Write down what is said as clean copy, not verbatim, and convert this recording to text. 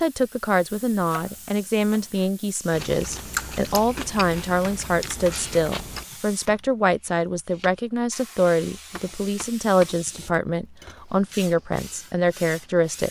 Ted took the cards with a nod and examined the inky smudges, and all the time Tarling's heart stood still, for Inspector Whiteside was the recognized authority of the Police Intelligence Department on fingerprints and their characteristics.